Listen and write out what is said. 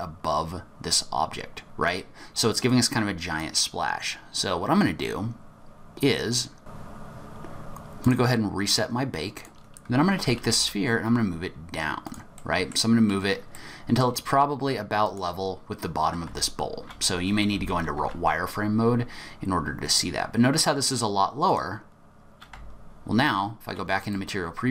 above this object, right? So it's giving us kind of a giant splash. So what I'm going to do is I'm going to go ahead and reset my bake. Then I'm going to take this sphere and I'm going to move it down, right? So I'm going to move it until it's probably about level with the bottom of this bowl. So you may need to go into wireframe mode in order to see that. But notice how this is a lot lower. Well, now if I go back into Material Preview,